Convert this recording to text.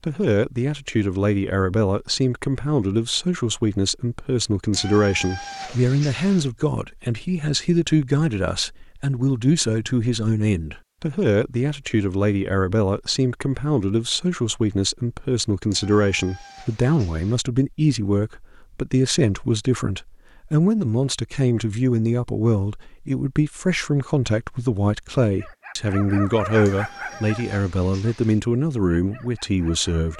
To her, the attitude of Lady Arabella seemed compounded of social sweetness and personal consideration. "We are in the hands of God, and He has hitherto guided us, and will do so to His own end." To her, the attitude of Lady Arabella seemed compounded of social sweetness and personal consideration. The downway must have been easy work, but the ascent was different, and when the monster came to view in the upper world, it would be fresh from contact with the white clay. Having been got over, Lady Arabella led them into another room where tea was served.